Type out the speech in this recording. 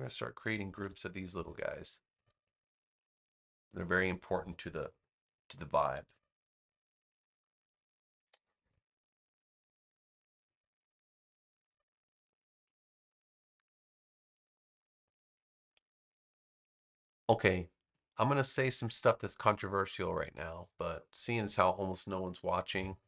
I'm going to start creating groups of these little guys. They're very important to the vibe. Okay, I'm going to say some stuff that's controversial right now, but seeing as how almost no one's watching,